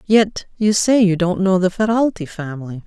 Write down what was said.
Yet you say you don't know the Ferralti family.